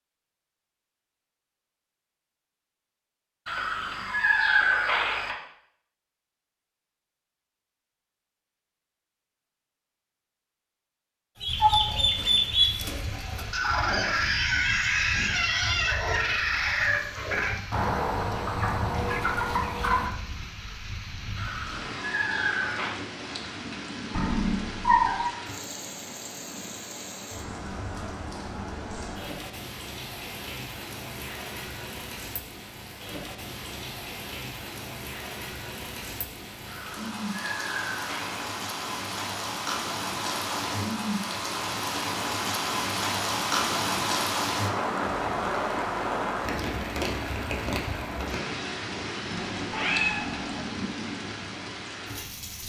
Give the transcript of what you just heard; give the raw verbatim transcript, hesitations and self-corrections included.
(no speech)